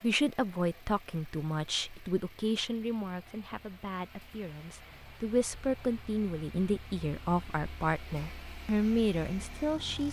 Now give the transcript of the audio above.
We should avoid talking too much. It would occasion remarks and have a bad appearance to whisper continually in the ear of our partner. Her mirror, and still she